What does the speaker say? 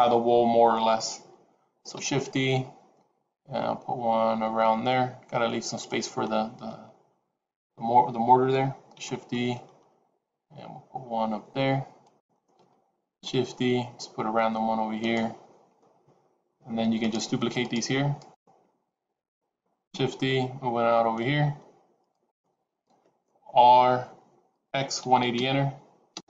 the wool more or less. So Shift D, and I'll put one around there. Gotta leave some space for the mortar there. Shift D, and we'll put one up there. Shift D, just put a random one over here. And then you can just duplicate these here. Shift D, moving out over here. R, X, 180 enter.